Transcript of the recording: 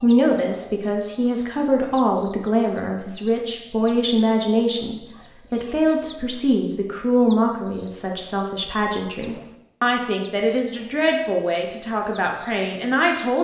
We know this because he has covered all with the glamour of his rich, boyish imagination that failed to perceive the cruel mockery of such selfish pageantry. I think that it is a dreadful way to talk about praying, and I told